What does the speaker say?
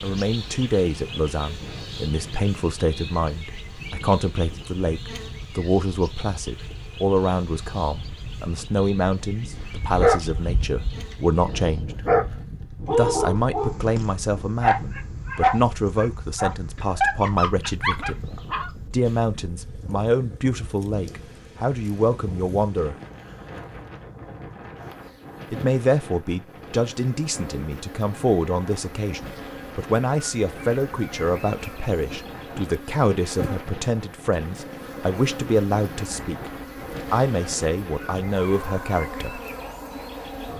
I remained 2 days at Lausanne in this painful state of mind. I contemplated the lake. The waters were placid, all around was calm, and the snowy mountains, the palaces of nature, were not changed. Thus I might proclaim myself a madman, but not revoke the sentence passed upon my wretched victim. Dear mountains, my own beautiful lake, how do you welcome your wanderer? It may therefore be judged indecent in me to come forward on this occasion, but when I see a fellow creature about to perish through the cowardice of her pretended friends, I wish to be allowed to speak. I may say what I know of her character.